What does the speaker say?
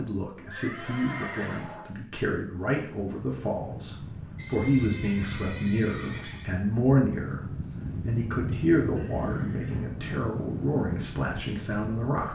look as if he were going to be carried right over the falls, for he was being swept nearer and more near, and he could hear the water making a terrible roaring, splashing sound on the rocks.